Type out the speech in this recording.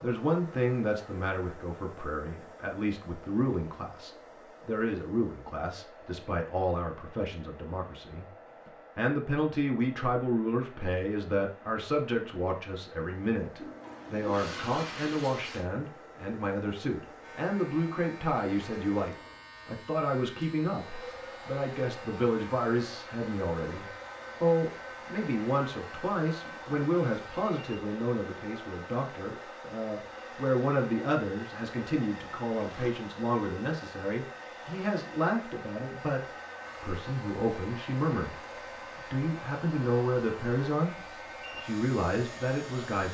There's one thing that's the matter with Gopher Prairie, at least with the ruling class. There is a ruling class, despite all our professions of democracy. And the penalty we tribal rulers pay is that our subjects watch us every minute. They are the cot and the washstand, and my other suit, and the blue crepe tie you said you liked. I thought I was keeping up, but I guess the village virus had me already. Oh, maybe once or twice, when Will has positively known of a case where a doctor, where one of the others has continued to call on patients longer than necessary, he has laughed about it, but... Person who opened, she murmured, "Do you happen to know where the Perrys are?" She realized that it was Guy